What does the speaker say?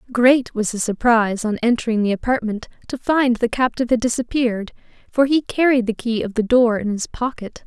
Great was his surprise on entering the apartment to find the captive had disappeared, for he carried the key of the door in his pocket.